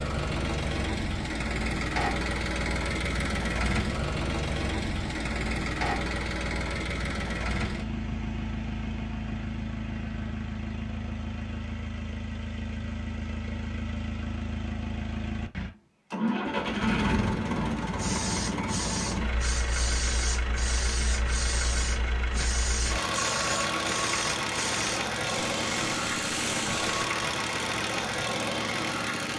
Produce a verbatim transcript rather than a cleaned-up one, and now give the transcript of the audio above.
(no speech)